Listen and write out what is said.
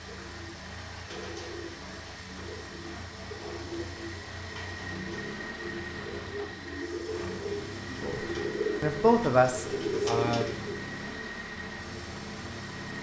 If both of us